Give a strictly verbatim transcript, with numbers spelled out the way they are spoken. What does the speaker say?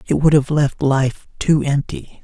It would have left life too empty.